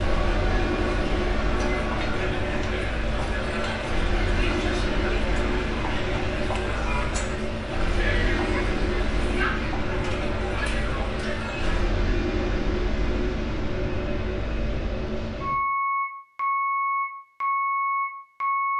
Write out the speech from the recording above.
(no speech)